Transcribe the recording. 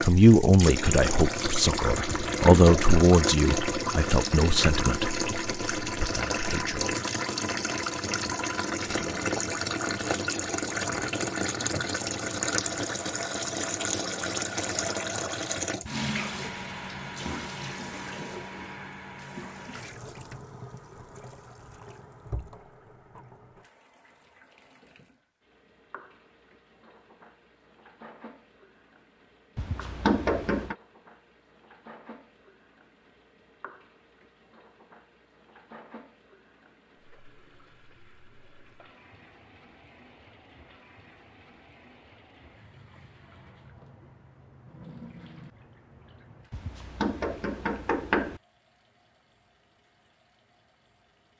From you only could I hope for succor, although towards you I felt no sentiment but that of hatred.